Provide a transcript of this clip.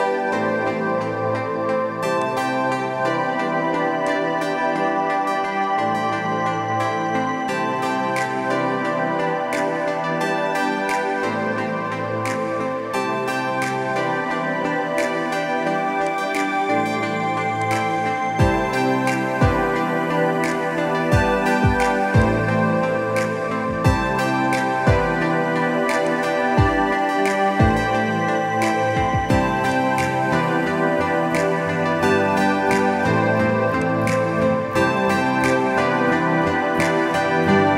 (no speech)